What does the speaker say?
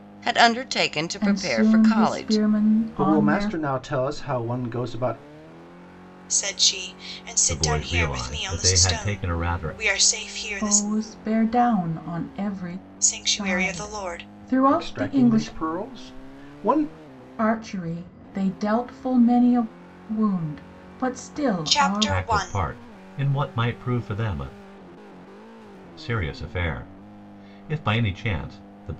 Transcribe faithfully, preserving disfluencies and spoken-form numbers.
had undertaken to prepare for college. But will Master now tell us how one goes about, said she, and sit down here with me on the stone. We are safe here. Bows bear down on every sanctuary side of the Lord. Throughout the English pearls, one archery, they dealt full many a wound, but still Chapter our one. Part in what might prove for them a serious affair. If by any chance the